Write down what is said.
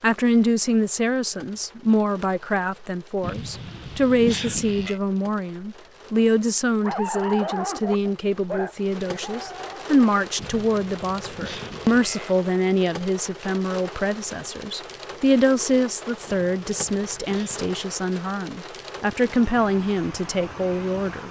after inducing the Saracens, more by craft than force, to raise the siege of Amorium, Leo disowned his allegiance to the incapable Theodosius and marched toward the Bosphorus. More merciful than any of his ephemeral predecessors, Theodosius III dismissed Anastasius unharmed, after compelling him to take holy orders.